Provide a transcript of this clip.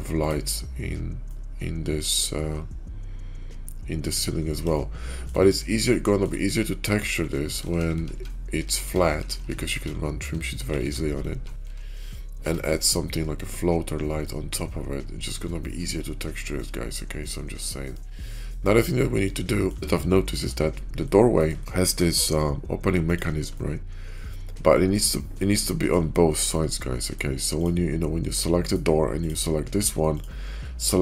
of light in this in the ceiling as well. But it's gonna be easier to texture this when it's flat, because you can run trim sheets very easily on it and add something like a floater light on top of it. It's just gonna be easier to texture it, guys. Okay, so I'm just saying. Another thing that we need to do that I've noticed is that the doorway has this opening mechanism, right? But it needs to be on both sides, guys. Okay, so when you when you select a door and you select this one, select